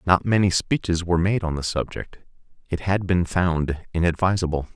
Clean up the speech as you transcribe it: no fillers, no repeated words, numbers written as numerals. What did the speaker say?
Not many speeches were made on the subject. It had been found inadvisable.